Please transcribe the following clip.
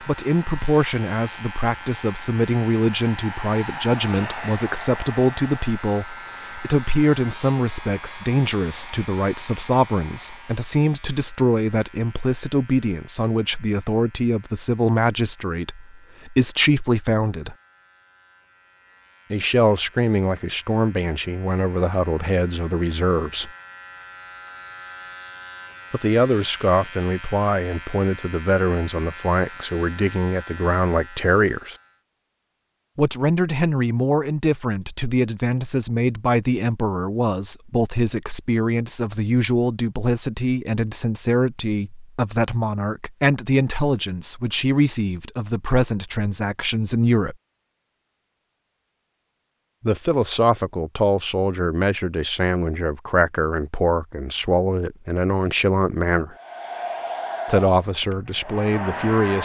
but in proportion as the practice of submitting religion to private judgment was acceptable to the people, it appeared in some respects dangerous to the rights of sovereigns, and seemed to destroy that implicit obedience on which the authority of the civil magistrate is chiefly founded. A shell screaming like a storm banshee went over the huddled heads of the reserves. But the others scoffed in reply and pointed to the veterans on the flanks who were digging at the ground like terriers. What rendered Henry more indifferent to the advances made by the emperor was both his experience of the usual duplicity and insincerity of that monarch, and the intelligence which he received of the present transactions in Europe. The philosophical tall soldier measured a sandwich of cracker and pork and swallowed it in a nonchalant manner. That officer displayed the furious